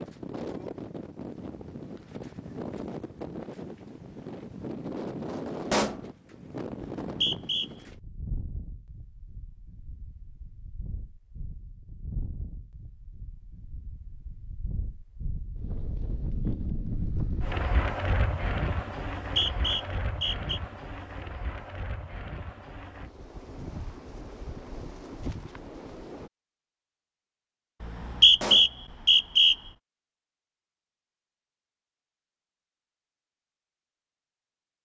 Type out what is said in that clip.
(no speech)